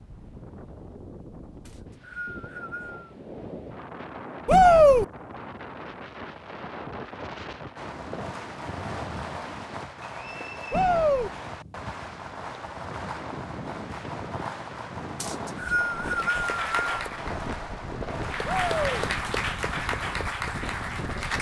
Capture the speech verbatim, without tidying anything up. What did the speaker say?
Woo! Woo!